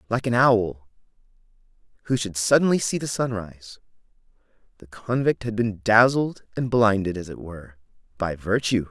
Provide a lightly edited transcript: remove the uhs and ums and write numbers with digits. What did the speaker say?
like an owl who should suddenly see the sunrise. The convict had been dazzled and blinded, as it were, by virtue.